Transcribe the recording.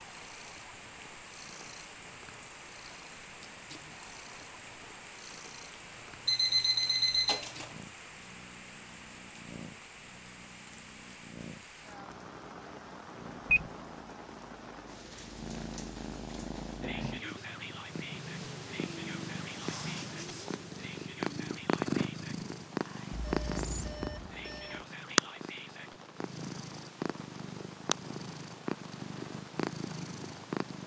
(no speech)